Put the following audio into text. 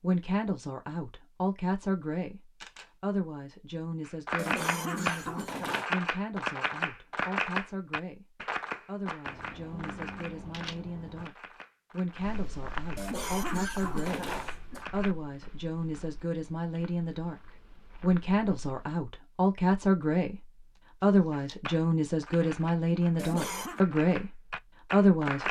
When candles are out, all cats are grey. Otherwise, Joan is as good as anyone in the dark. When candles are out, all cats are grey. Otherwise, Joan is as good as my lady in the dark. When candles are out, all cats are grey. Otherwise, Joan is as good as my lady in the dark. When candles are out, all cats are grey. Otherwise, Joan is as good as my lady in the dark. Or grey. Otherwise,